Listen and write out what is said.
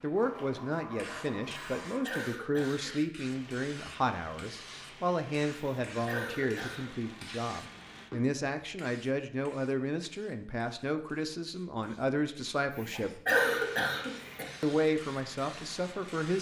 The work was not yet finished, but most of the crew were sleeping during the hot hours, while a handful had volunteered to complete the job. In this action, I judged no other minister and passed no criticism on others' discipleship. The way for myself to suffer for his